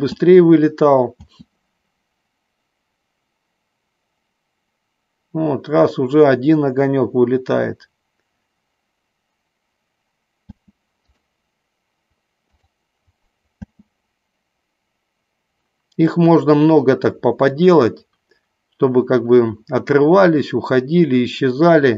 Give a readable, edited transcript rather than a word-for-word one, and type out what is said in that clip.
быстрее вылетал. Вот, раз уже один огонек вылетает. Их можно много так поподелать, чтобы как бы отрывались, уходили, исчезали.